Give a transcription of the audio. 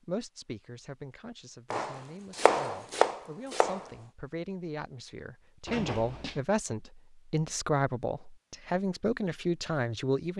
Most speakers have been conscious of this in a nameless form, a real something pervading the atmosphere, tangible, evanescent, indescribable. Having spoken a few times, you will even